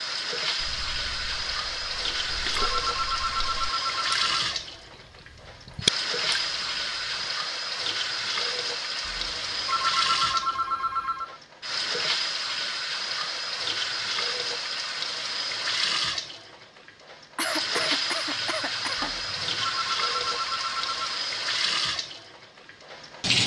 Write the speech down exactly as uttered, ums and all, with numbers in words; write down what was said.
(no speech)